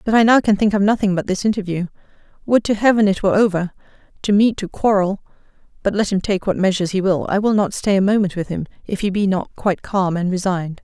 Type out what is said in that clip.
But I now can think of nothing but this interview. Would to heaven it were over, to meet to quarrel. But let him take what measures he will, I will not stay a moment with him, if he be not quite calm and resigned.